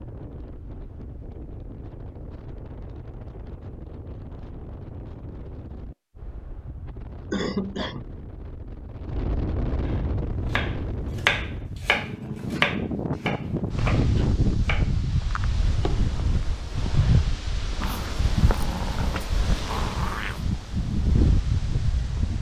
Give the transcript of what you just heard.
(no speech)